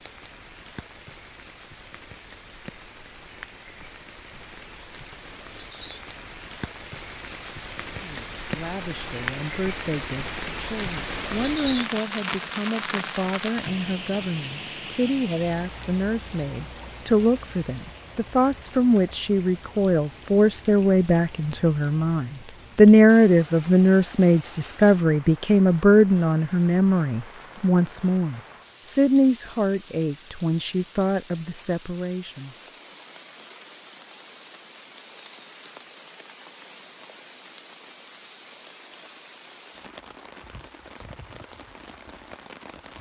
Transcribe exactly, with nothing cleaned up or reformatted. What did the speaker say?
lavishly on birthday gifts to children. Wondering what had become of her father and her governess, Kitty had asked the nursemaid to look for them. The thoughts from which she recoiled forced their way back into her mind. The narrative of the nursemaid's discovery became a burden on her memory once more. Sydney's heart ached when she thought of the separation.